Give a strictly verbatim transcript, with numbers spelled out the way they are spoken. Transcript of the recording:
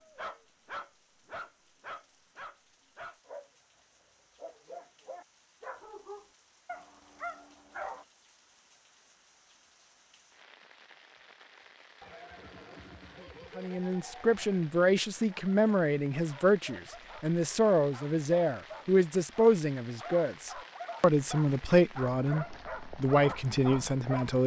An inscription veraciously commemorating his virtues and the sorrows of his heir, who is disposing of his goods. What is some of the plate, Rawdon? The wife continued sentimentally.